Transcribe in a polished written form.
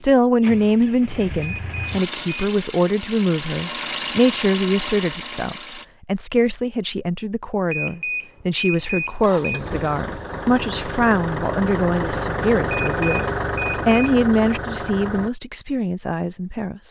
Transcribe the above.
Still, when her name had been taken, and a keeper was ordered to remove her, nature reasserted itself, and scarcely had she entered the corridor than she was heard quarreling with the guard. Much was frowned while undergoing the severest ordeals, and he had managed to deceive the most experienced eyes in Paris.